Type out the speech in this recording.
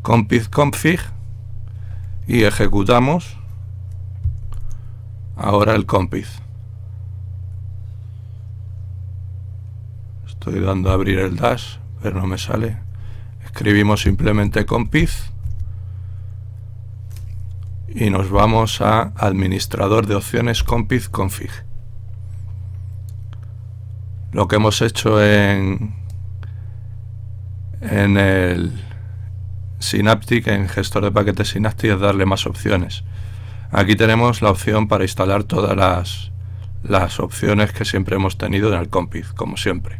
config y ejecutamos ahora el config. Estoy dando a abrir el dash, pero no me sale. Escribimos simplemente config y nos vamos a administrador de opciones config. Lo que hemos hecho en el Synaptic, en gestor de paquetes Synaptic, es darle más opciones. Aquí tenemos la opción para instalar todas las opciones que siempre hemos tenido en el config, como siempre.